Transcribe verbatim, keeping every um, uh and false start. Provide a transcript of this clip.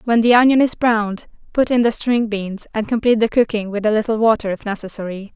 When the onion is browned, put in the string beans and complete the cooking with a little water if necessary.